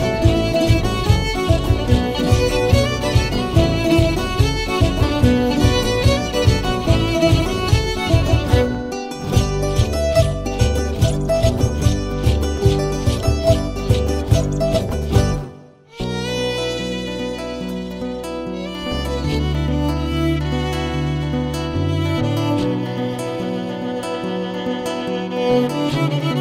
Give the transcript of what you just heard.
(no speech)